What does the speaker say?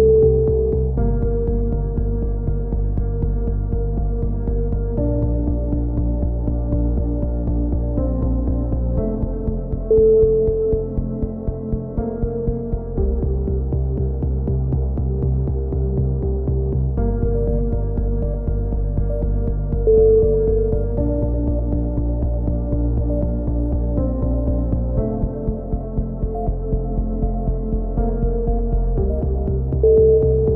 (no speech)